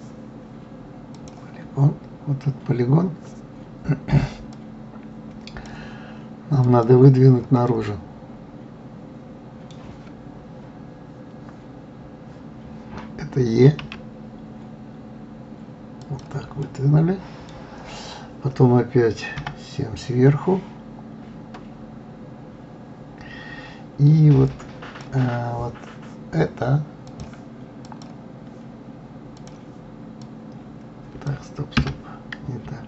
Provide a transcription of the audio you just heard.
Полигон. Вот этот полигон нам надо выдвинуть наружу. Это Е. Вот так выдвинули. Потом опять 7 сверху. И вот это. Так, стоп. Не так.